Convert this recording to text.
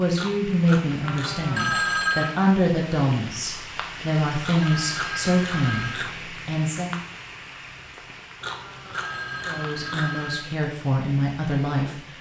was you who made me understand that under the dullness there are things so clean and sad. Those are most cared for in my other life,